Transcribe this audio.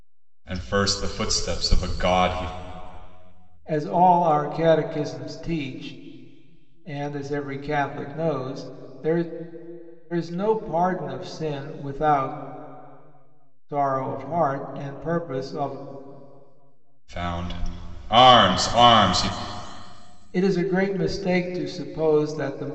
and first the footsteps of a God he... As all our catechisms teach, and as every Catholic knows, there is no pardon of sin without sorrow of heart and purpose of found. Arms, arms! It is a great mistake to suppose that the